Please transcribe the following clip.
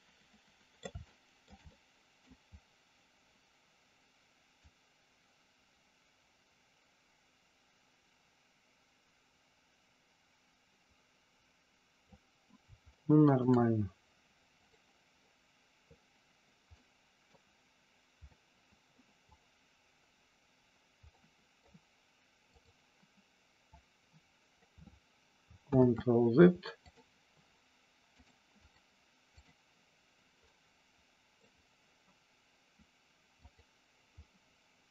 Ну, нормально. Ctrl-Z.